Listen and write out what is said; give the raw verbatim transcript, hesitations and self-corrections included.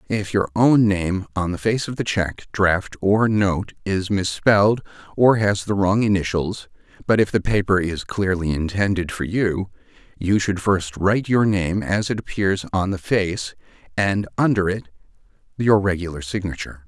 If your own name on the face of the check, draft, or note is misspelled or has the wrong initials, but if the paper is clearly intended for you, you should first write your name as it appears on the face and under it, your regular signature.